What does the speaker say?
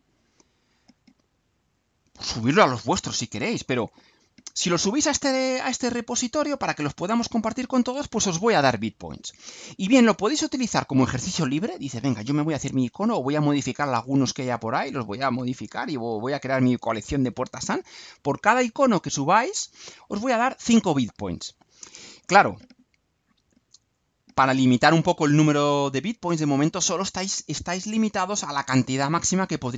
Subirlo a los vuestros si queréis, pero si lo subís a este repositorio para que los podamos compartir con todos, pues os voy a dar bitpoints. Y bien, lo podéis utilizar como ejercicio libre. Dice, venga, yo me voy a hacer mi icono o voy a modificar algunos que haya por ahí, los voy a modificar y voy a crear mi colección de Portasan. Por cada icono que subáis, os voy a dar 5 bitpoints. Claro, para limitar un poco el número de bitpoints, de momento solo estáis limitados a la cantidad máxima que podríais